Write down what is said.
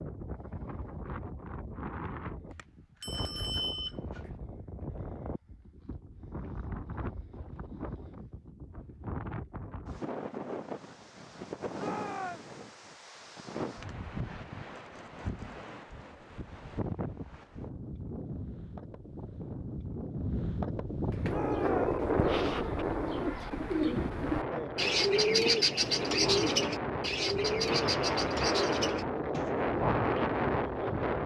(no speech)